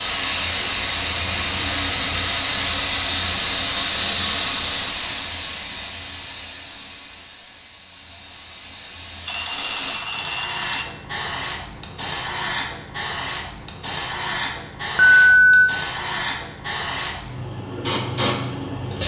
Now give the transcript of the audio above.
(no speech)